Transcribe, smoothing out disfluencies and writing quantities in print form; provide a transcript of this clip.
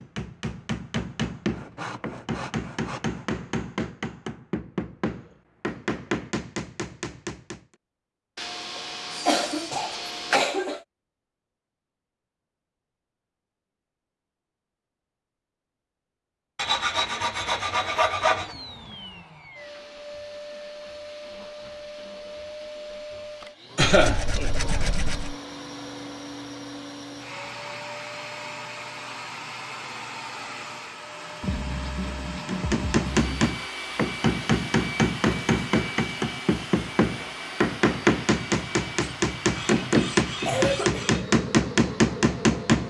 (no speech)